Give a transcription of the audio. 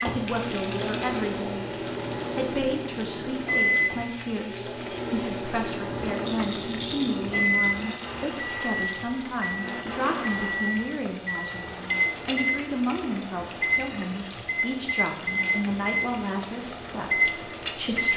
I could wept over her every day, had bathed her sweet face with my tears, and had pressed her fair hands continually in mine. We lived together some time. The Draken became weary of Lazarus, and agreed among themselves to kill him. Each Draken, in the night while Lazarus slept, should